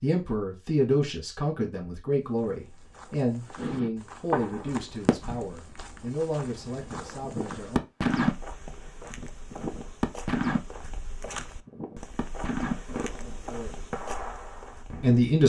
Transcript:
The Emperor Theodosius conquered them with great glory, and, being wholly reduced to his power, they no longer selected a sovereign of their own. And the